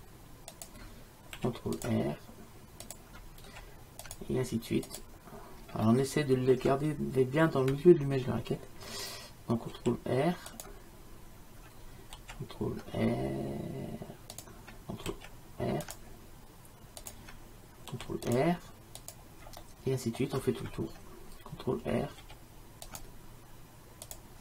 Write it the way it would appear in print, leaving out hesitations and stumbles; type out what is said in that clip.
CTRL R, et ainsi de suite. Alors on essaie de le garder bien dans le milieu de l'image de raquette. Donc CTRL R, CTRL R, CTRL R, CTRL R, et ainsi de suite. On fait tout le tour. CTRL R,